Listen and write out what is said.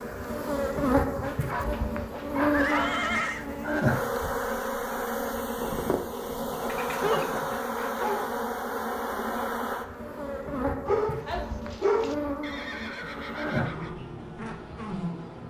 (no speech)